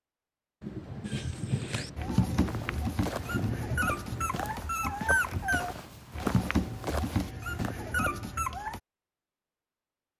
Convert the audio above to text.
(no speech)